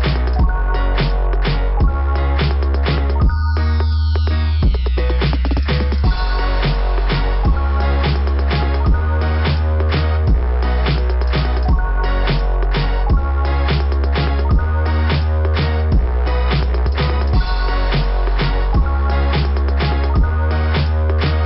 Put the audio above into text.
(no speech)